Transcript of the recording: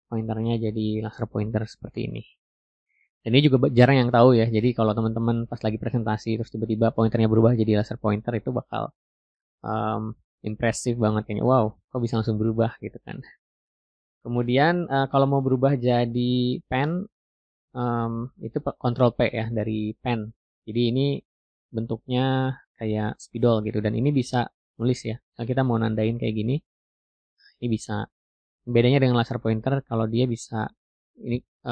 pointernya jadi laser pointer seperti ini. Dan ini juga jarang yang tahu ya. Jadi kalau teman-teman pas lagi presentasi terus tiba-tiba pointernya berubah jadi laser pointer, itu bakal impresif banget kayaknya. Wow, kok bisa langsung berubah gitu kan. Kemudian kalau mau berubah jadi pen, itu Ctrl P ya dari pen. Jadi ini bentuknya kayak spidol gitu, dan ini bisa nulis ya. Kalau kita mau nandain kayak gini, ini bisa. Bedanya dengan laser pointer, kalau dia bisa ini